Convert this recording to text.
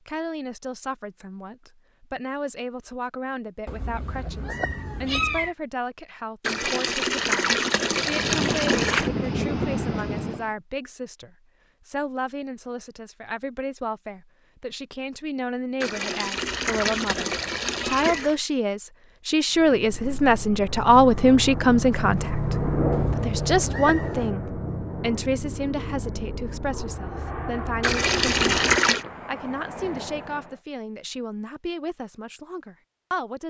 Catalina still suffered somewhat, but now was able to walk around a bit without crutches, and in spite of her delicate health and poor twisted bones, she had come to believe that her true place among us is our "big sister," so loving and solicitous for everybody's welfare that she came to be known in the neighborhood as "the little mother." Child though she is, she surely is His messenger to all with whom she comes in contact. But there's just one thing, and Teresa seemed to hesitate to express herself, then finally continued. I cannot seem to shake off the feeling that she will not be with us much longer. Oh, what does